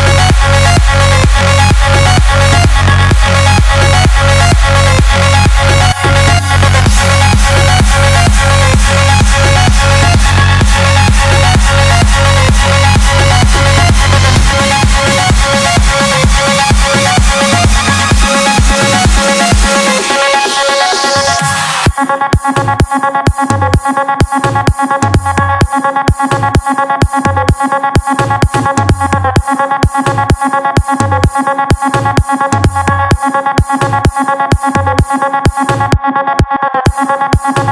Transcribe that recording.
(no speech)